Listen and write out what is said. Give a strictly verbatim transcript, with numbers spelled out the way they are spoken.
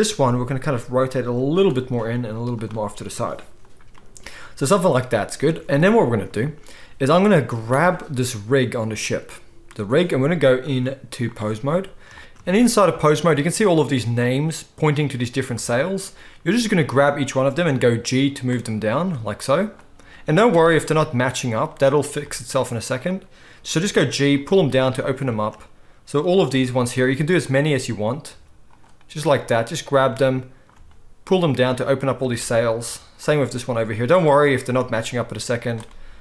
This one, we're going to kind of rotate a little bit more in and a little bit more off to the side. So something like that's good. And then what we're going to do is I'm going to grab this rig on the ship. The rig, I'm going to go into pose mode. And inside of pose mode, you can see all of these names pointing to these different sails. You're just going to grab each one of them and go G to move them down, like so. And don't worry if they're not matching up, that'll fix itself in a second. So just go G, pull them down to open them up. So all of these ones here, you can do as many as you want. Just like that, just grab them, pull them down to open up all these sails. Same with this one over here. Don't worry if they're not matching up in a second.